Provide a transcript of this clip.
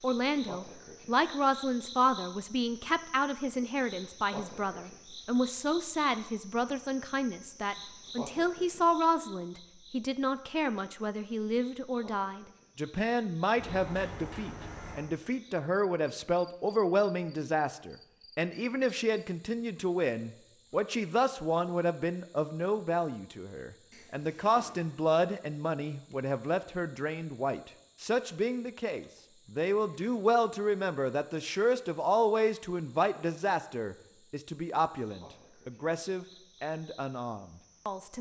Orlando, like Rosalind's father, was being kept out of his inheritance by his brother, and was so sad at his brother's unkindness that, until he saw Rosalind, he did not care much whether he lived or died. Japan might have met defeat, and defeat to her would have spelt overwhelming disaster. And even if she had continued to win, what she thus won would have been of no value to her, and the cost in blood and money would have left her drained white. Such being the case, they will do well to remember that the surest of all ways to invite disaster is to be opulent, aggressive, and unarmed.